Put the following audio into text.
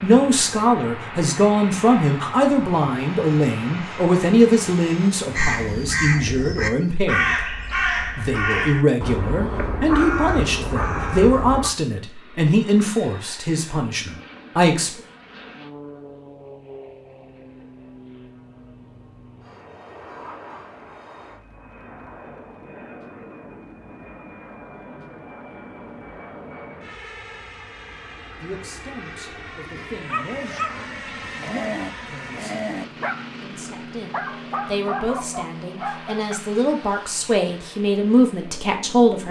No scholar has gone from him either blind or lame, or with any of his limbs or powers injured or impaired. They were irregular, and he punished them. They were obstinate, and he enforced his punishment. The extent of the thing measured stepped in. They were both standing, and as the little bark swayed, he made a movement to catch hold of her.